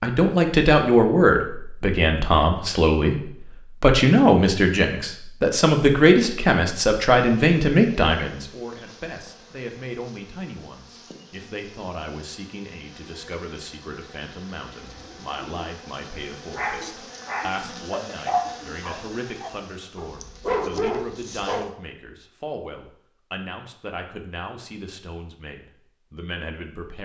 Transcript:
"I don't like to doubt your word," began Tom, slowly, "but you know, Mr. Jenks, that some of the greatest chemists have tried in vain to make diamonds, or, at best, they have made only tiny ones." "If they thought I was seeking aid to discover the secret of Phantom Mountain, my life might pay the forfeit. Ask one night, during a terrific thunderstorm, the leader of the diamond makers, Folwell, announced that I could now see the stones made. The men had been preparing